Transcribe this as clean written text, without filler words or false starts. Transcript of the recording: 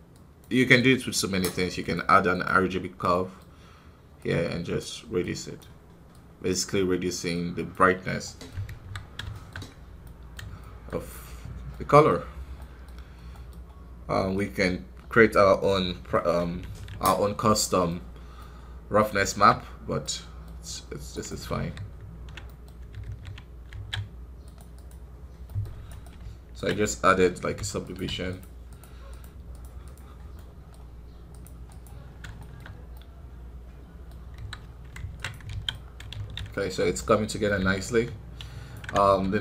You can do it with so many things. You can add an RGB curve here and just reduce it, basically reducing the brightness of the color. We can create our own custom roughness map, but this is fine. So I just added like a subdivision. Okay, so it's coming together nicely. The